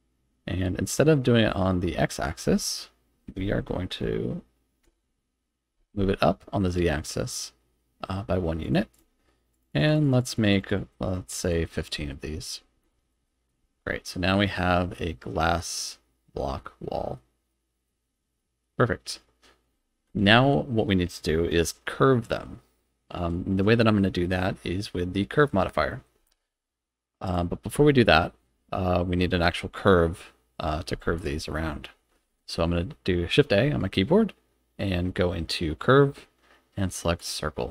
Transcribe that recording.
And instead of doing it on the x-axis, we are going to move it up on the z-axis by 1 unit. And let's make, let's say, 15 of these. Great, so now we have a glass block wall. Perfect. Now what we need to do is curve them. The way that I'm going to do that is with the curve modifier. But before we do that, we need an actual curve to curve these around. So I'm going to do Shift A on my keyboard and go into Curve and select Circle.